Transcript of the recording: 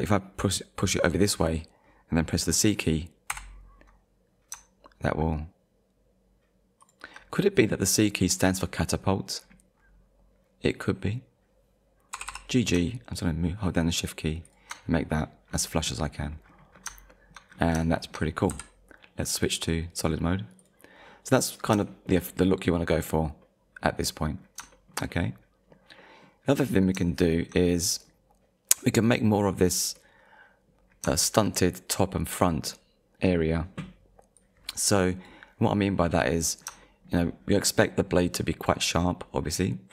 if I push it over this way and then press the C key, that will... Could it be that the C key stands for catapult? It could be. GG. I'm just going to hold down the shift key and make that as flush as I can. And that's pretty cool. Let's switch to solid mode. So that's kind of the look you want to go for at this point. Okay. The other thing we can do is we can make more of this stunted top and front area. So what I mean by that is, you know, we expect the blade to be quite sharp, obviously,